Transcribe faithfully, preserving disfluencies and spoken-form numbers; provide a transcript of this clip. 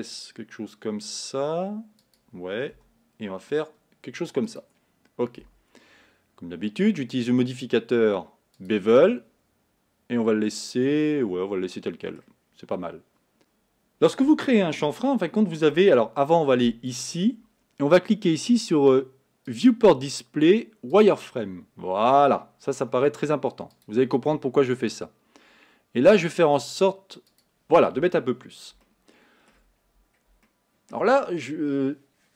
quelque chose comme ça. Ouais. Et on va faire quelque chose comme ça. Ok. Comme d'habitude, j'utilise le modificateur bevel. Et on va le laisser... Ouais, on va le laisser tel quel. C'est pas mal. Lorsque vous créez un chanfrein, en fin de compte, vous avez... Alors, avant, on va aller ici. Et on va cliquer ici sur euh, Viewport Display Wireframe. Voilà. Ça, ça paraît très important. Vous allez comprendre pourquoi je fais ça. Et là, je vais faire en sorte... Voilà, de mettre un peu plus. Alors là, je... Euh,